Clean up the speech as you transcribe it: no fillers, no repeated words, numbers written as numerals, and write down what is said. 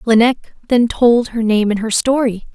Lynette then told her name and her story.